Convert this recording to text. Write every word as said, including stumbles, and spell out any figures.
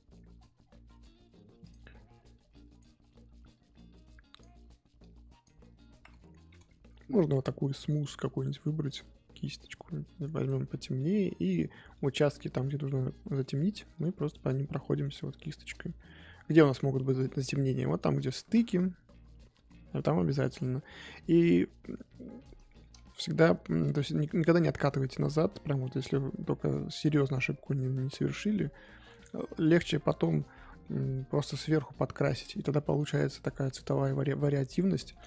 Можно вот такую смус какой-нибудь выбрать, кисточку возьмем потемнее, и участки там, где нужно затемнить, мы просто по ним проходимся вот кисточкой. Где у нас могут быть затемнения? Вот там, где стыки, там обязательно. И всегда, то есть никогда не откатывайте назад, прям вот если вы только серьезно ошибку не, не совершили, легче потом просто сверху подкрасить, и тогда получается такая цветовая вари- вариативность.